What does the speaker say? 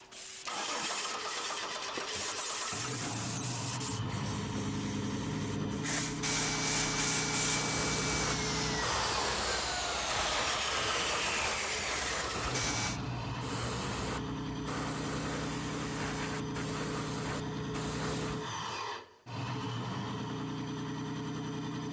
(no speech)